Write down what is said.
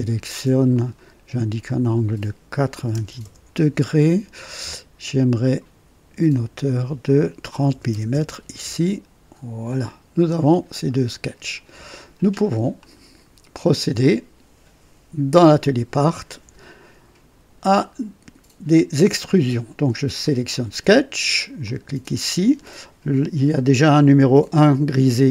sélectionne, j'indique un angle de 90 degrés. J'aimerais une hauteur de 30 mm ici. Voilà, nous avons ces deux sketchs. Nous pouvons procéder dans l'atelier Part à des extrusions. Donc je sélectionne Sketch, je clique ici. Il y a déjà un numéro 1 grisé